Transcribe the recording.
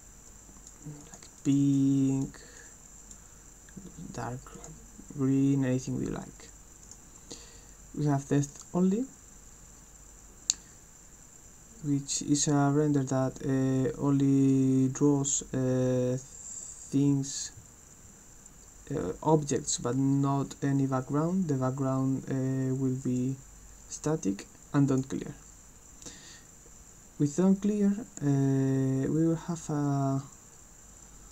like pink, dark green, anything we like. We have test only, which is a render that only draws things, objects, but not any background. The background will be static and don't clear. With don't clear, we will have